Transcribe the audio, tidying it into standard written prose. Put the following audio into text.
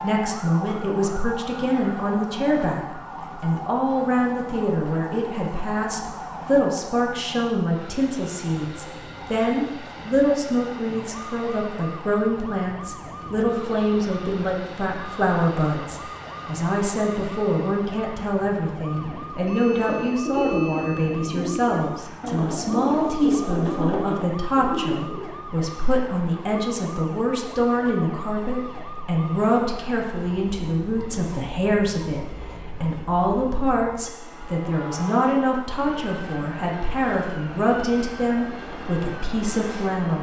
Next moment it was perched again on the chair back, and all round the theatre where it had passed little sparks shone like tinsel seeds, then little smoke wreaths curled up like growing plants, little flames opened like flower buds. As I said before, one can't tell everything, and no doubt you saw the water babies yourselves. So a small teaspoonful of the topcho was put on the edges of the worst darn in the carpet and rubbed carefully into the roots of the hairs of it, and all the parts that there was not enough topcho for had paraffin rubbed into them with a piece of flannel.